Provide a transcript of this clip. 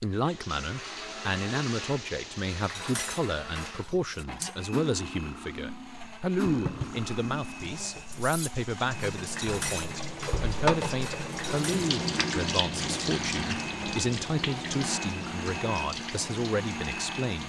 In like manner, an inanimate object may have good colour and proportions as well as a human figure. Halloo! Into the mouthpiece, ran the paper back over the steel point, and heard a faint halloo. Red Lance's fortune is entitled to esteem and regard, as has already been explained.